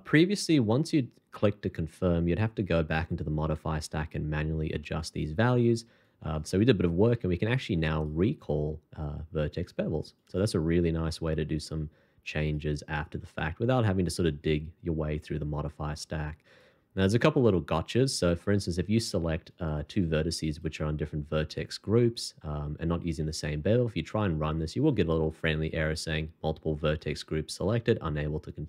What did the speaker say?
Previously, once you'd click to confirm, you'd have to go back into the modify stack and manually adjust these values. So we did a bit of work, and we can actually now recall vertex bevels. So that's a really nice way to do some changes after the fact without having to sort of dig your way through the modify stack. Now, there's a couple little gotchas. So for instance, if you select 2 vertices which are on different vertex groups and not using the same bevel, if you try and run this, you will get a little friendly error saying multiple vertex groups selected, unable to continue.